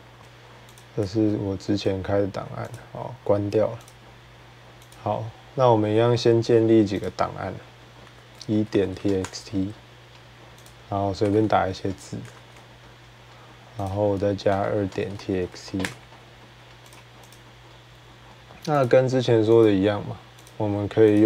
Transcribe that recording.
这是我之前开的档案，好，关掉了。好，那我们一样先建立几个档案 ，1.txt， 然后随便打一些字，然后再加 2.txt。那跟之前说的一样嘛，我们可以